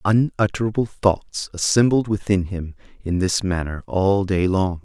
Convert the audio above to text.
unutterable thoughts assembled within him in this manner all day long.